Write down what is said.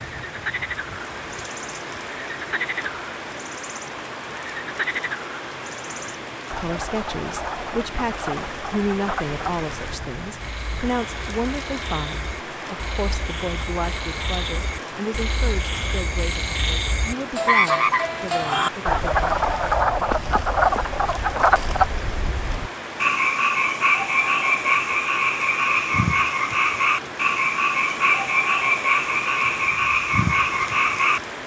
Color sketches, which Patsy, who knew nothing at all of such things, pronounced wonderfully fine. Of course the boy blushed with pleasure, and was encouraged to feel greater effort. "You will be glad," he learned without looking up.